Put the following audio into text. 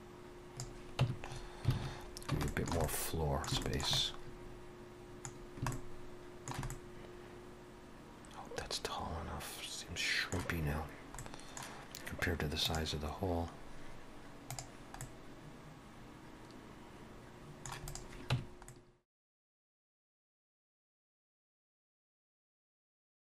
Give you a bit more floor space. Oh, that's tall enough. Seems shrimpy now compared to the size of the hole.